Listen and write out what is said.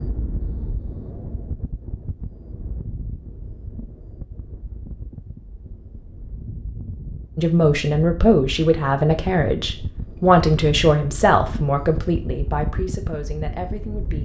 Of motion and repose she would have in a carriage, wanting to assure himself more completely by presupposing that everything would be